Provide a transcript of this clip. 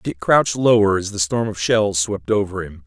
Dick crouched lower as the storm of shells swept over him.